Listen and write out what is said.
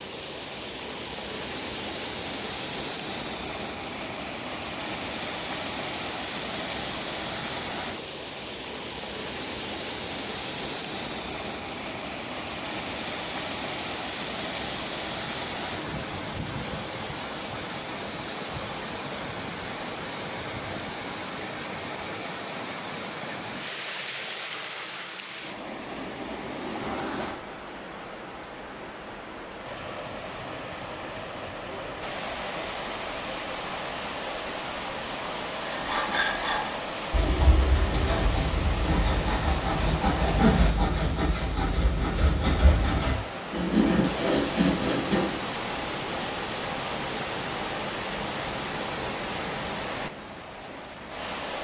(no speech)